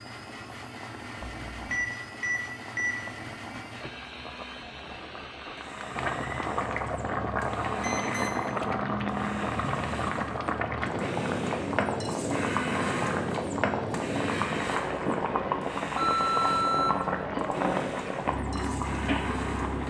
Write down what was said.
(no speech)